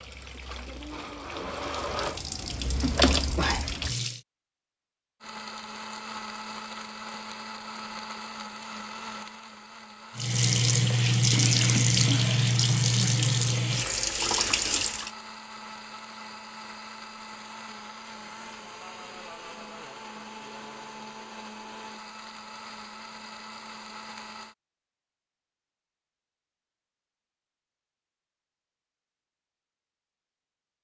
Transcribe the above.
(no speech)